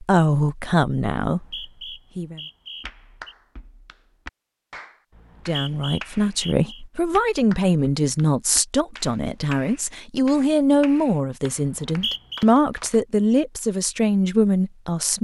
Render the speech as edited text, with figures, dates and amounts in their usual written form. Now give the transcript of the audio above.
Oh, come now. Downright flattery. Providing payment is not stopped on it, Harris, you will hear no more of this incident. Marked that the lips of a strange woman are smooth.